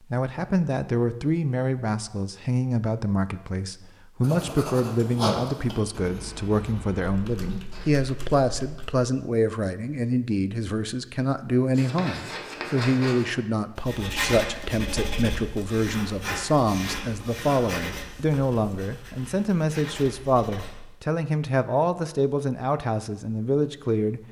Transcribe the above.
Now it happened that there were 3 merry rascals hanging about the marketplace, who much preferred living on other people's goods to working for their own living. He has a placid, pleasant way of writing, and indeed his verses cannot do any harm, though he really should not publish such attempts at metrical versions of the Psalms as the following. There no longer, and sent a message to his father, telling him to have all the stables and outhouses in the village cleared,